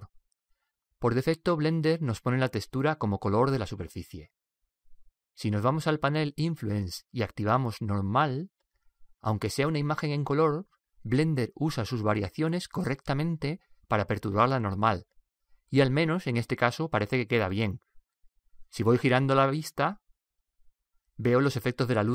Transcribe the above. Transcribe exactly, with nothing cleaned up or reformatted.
Por defecto, Blender nos pone la textura como color de la superficie. Si nos vamos al panel Influence y activamos Normal, aunque sea una imagen en color, Blender usa sus variaciones correctamente para perturbar la normal, y al menos en este caso parece que queda bien. Si voy girando la vista, veo los efectos de la luz